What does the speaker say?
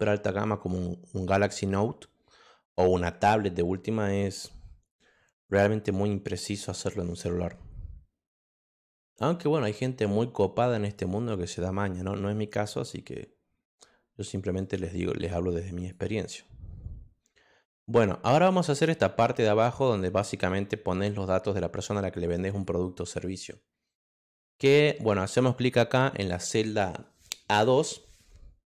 super alta gama como un Galaxy Note o una tablet de última, es realmente muy impreciso hacerlo en un celular. Aunque bueno, hay gente muy copada en este mundo que se da maña, ¿no? No es mi caso, así que yo simplemente les hablo desde mi experiencia. Bueno, ahora vamos a hacer esta parte de abajo donde básicamente pones los datos de la persona a la que le vendes un producto o servicio. Que, bueno, hacemos clic acá en la celda A2